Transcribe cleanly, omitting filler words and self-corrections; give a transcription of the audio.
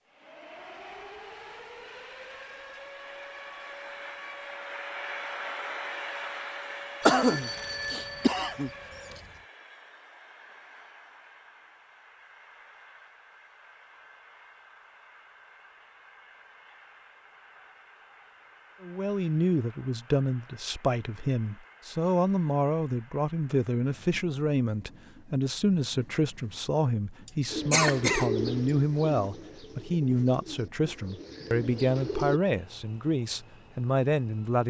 Well he knew that it was done in the despite of him. So on the morrow they brought him thither in a fisher's raiment, and as soon as Sir Tristram saw him he smiled upon him and knew him well, but he knew not Sir Tristram, for he began at Piraeus in Greece, and might end in Vladimir's.